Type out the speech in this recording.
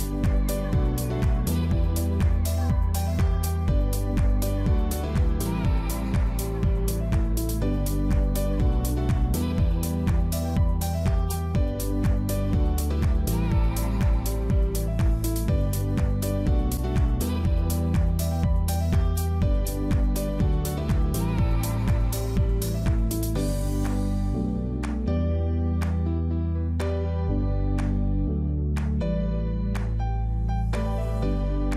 (no speech)